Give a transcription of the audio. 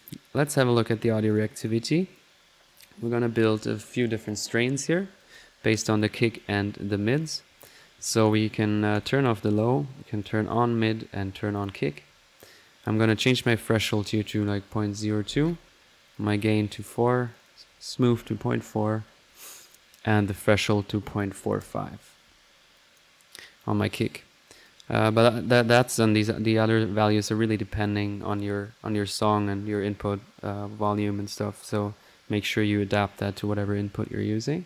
Let's have a look at the audio reactivity. We're going to build a few different strains here based on the kick and the mids. So we can turn off the low, we can turn on mid and turn on kick. I'm going to change my threshold here to like 0.02, my gain to 4, smooth to 0.4, and the threshold to 0.45 on my kick. But that's and the other values are really depending on your song and your input volume and stuff. So make sure you adapt that to whatever input you're using.